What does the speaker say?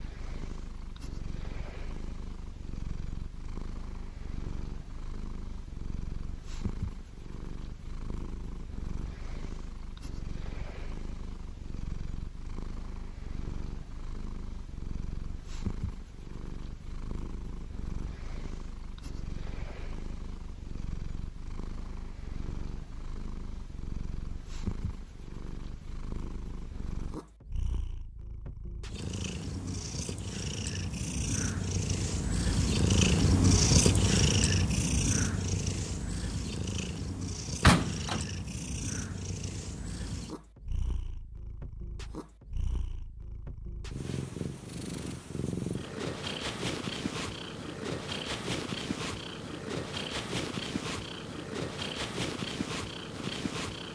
(no speech)